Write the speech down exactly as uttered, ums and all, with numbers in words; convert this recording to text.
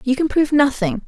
You can prove nothing.